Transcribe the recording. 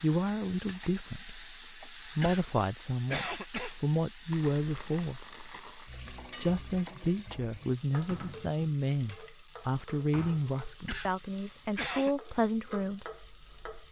You are a little different, modified somewhat from what you were before. Just as Beecher was never the same man after reading Ruskin. Balconies and cool, pleasant rooms.